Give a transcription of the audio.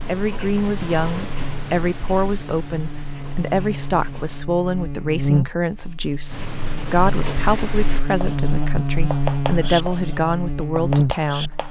Every green was young, every pore was open, and every stalk was swollen with the racing currents of juice. God was palpably present in the country, and the devil had gone with the world to town.